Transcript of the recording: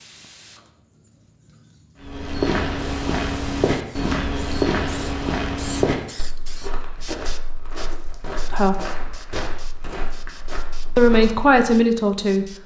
How? They remained quiet a minute or two,